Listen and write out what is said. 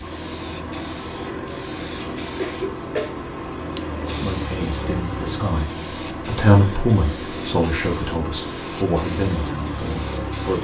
Smoke haze dimmed the sky. The town of Pullman, so the chauffeur told us, or what had been the town.